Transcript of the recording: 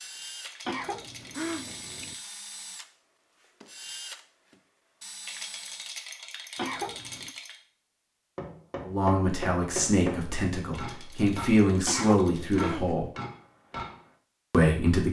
A long metallic snake of tentacle came feeling slowly through the hole, into the